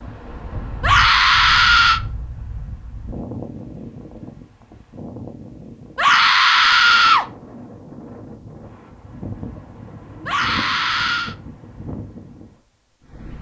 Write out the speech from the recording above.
(no speech)